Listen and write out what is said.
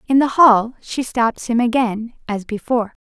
In the hall, she stops him again, as before.